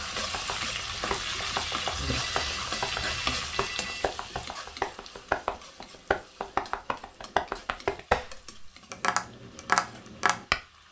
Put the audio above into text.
(no speech)